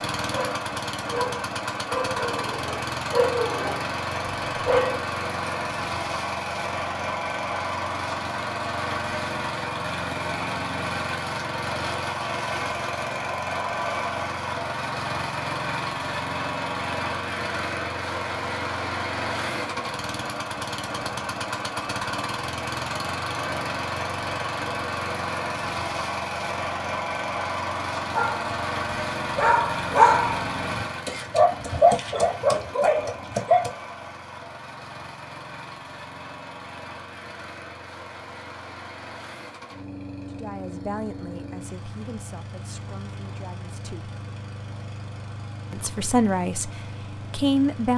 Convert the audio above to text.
As valiantly as if he himself had sprung from the dragon's tooth. For sunrise, Cain